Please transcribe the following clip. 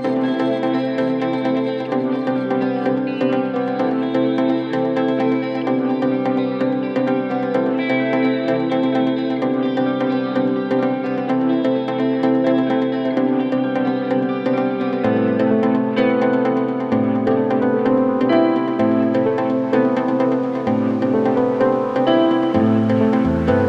(no speech)